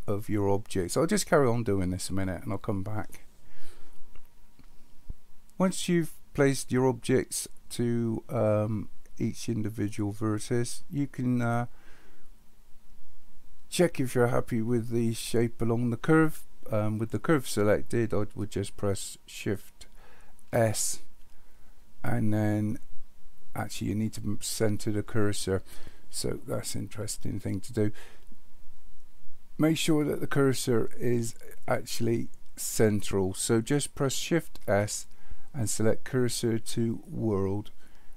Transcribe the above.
of your object. So I'll just carry on doing this a minute and I'll come back. Once you've placed your objects to each individual vertex, you can check if you're happy with the shape along the curve. With the curve selected, I would just press Shift S, and then actually you need to center the cursor, so that's an interesting thing to do. Make sure that the cursor is actually central, so just press Shift S and select cursor to world,